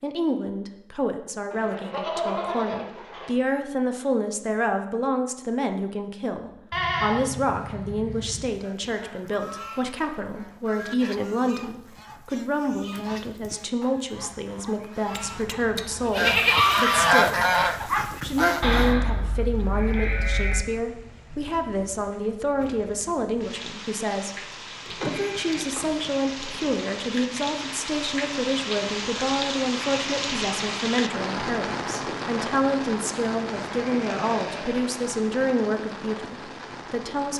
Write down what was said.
In England, poets are relegated to a corner. The earth and the fullness thereof belongs to the men who can kill. On this rock have the English state and church been built. What capital, were it even in London, could rumble around it as tumultuously as Macbeth's perturbed soul? But still, should not England have a fitting monument to Shakespeare? We have this on the authority of a solid Englishman, who says, "The virtues essential and peculiar to the exalted station of British worthy debar the unfortunate possessor from entering paradise, and talent and skill have given their all to produce this enduring work of beauty, that tells